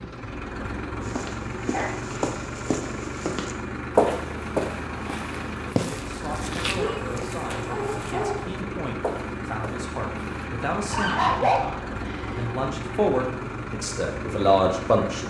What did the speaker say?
Without a sound, then lunged forward, it stood with a large bunch